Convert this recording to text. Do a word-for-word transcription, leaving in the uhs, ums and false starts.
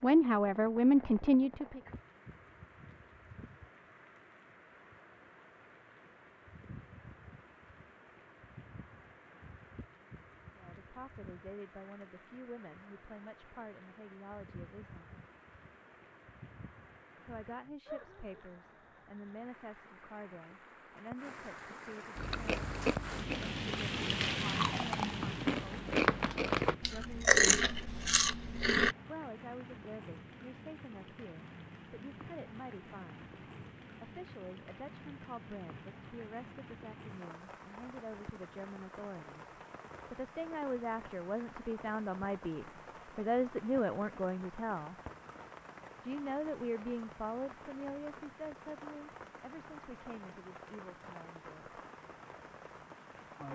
When, however, women continued to pick well, the prophet is aided by one of the few women who play much part in the hagiology of Islam. So I got his ship's papers and the manifest of cargo, and undertook to see to the transport and position upon any unconquerable What he Well, as I was observing, you're safe enough here, but you've cut it mighty fine. Officially, a Dutchman called Brand was to be arrested this afternoon and handed over to the German authorities. But the thing I was after wasn't to be found on my beat, for those that knew it weren't going to tell. Do you know that we are being followed, Cornelius? He said suddenly, ever since we came into this evil-smelling dirt.